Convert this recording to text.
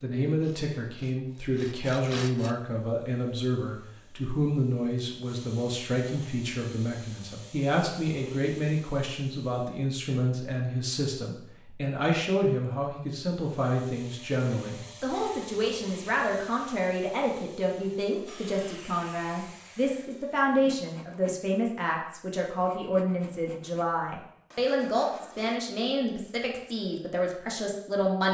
The name of the ticker came through the casual remark of an observer to whom the noise was the most striking feature of the mechanism. He asked me a great many questions about the instruments and his system, and I showed him how he could simplify things generally. The whole situation is rather contrary to etiquette, don't you think? Suggested Conrad. This is the foundation of those famous acts which are called the Ordinances of July. Whalen Gulf, the Spanish Main, and the Pacific Seas, but there was precious little money